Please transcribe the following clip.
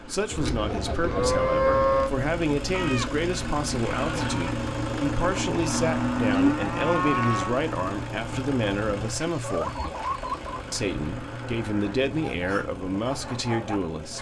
Such was not his purpose, however, for having attained his greatest possible altitude, he partially sat down and elevated his right arm after the manner of a semaphore. Satan gave him the deadly air of a musketeer duelist.